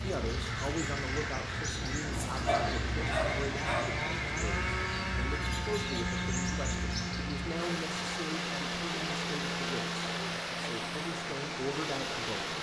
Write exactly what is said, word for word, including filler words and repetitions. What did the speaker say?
The others, always on the lookout for something outside of this where that and looks closely at the hidden question. It was now necessary to determine the state of the race, so Featherstone ordered out the vote.